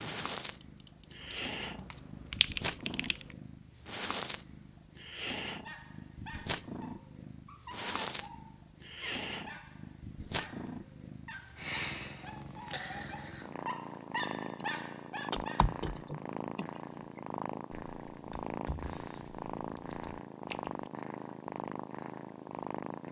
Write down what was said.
(no speech)